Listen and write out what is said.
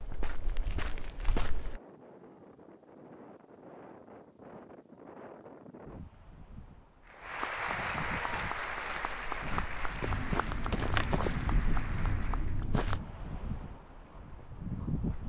(no speech)